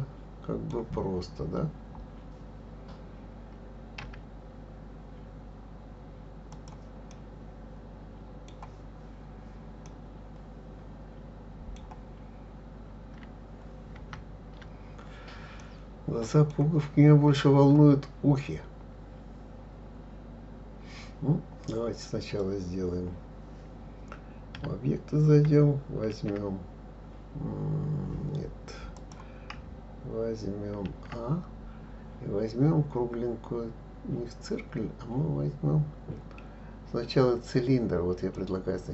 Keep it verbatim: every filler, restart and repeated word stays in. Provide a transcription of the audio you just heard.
как бы просто, да? Глаза пуговки меня больше волнуют ухи. Ну, давайте сначала сделаем. В объекты зайдем, возьмем. Нет. Возьмем А. И возьмем кругленькую, не в циркуль, а мы возьмем сначала цилиндр. Вот я предлагаю сначала